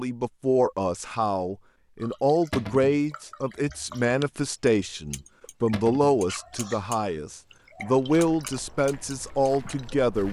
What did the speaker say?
before us how, in all the grades of its manifestation, from the lowest to the highest, the will dispenses altogether